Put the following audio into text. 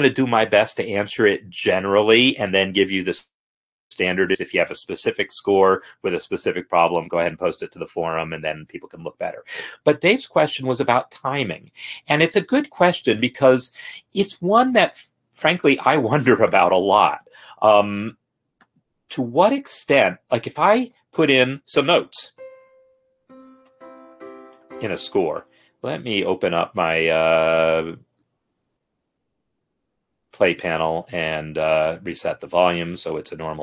to do my best to answer it generally and then give you the standard. If you have a specific score with a specific problem, go ahead and post it to the forum and then people can look better. But Dave's question was about timing. And it's a good question because it's one that, frankly, I wonder about a lot. To what extent, like if I put in some notes in a score, let me open up my play panel and reset the volume so it's a normal